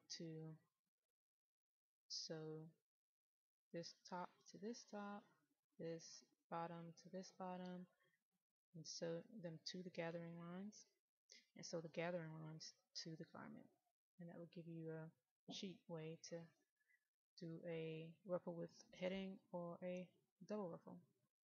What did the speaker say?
to sew this top to this top, this bottom to this bottom, and sew them to the gathering lines, and sew the gathering lines to the garment. And that will give you a cheap way to do a ruffle with heading or a double ruffle.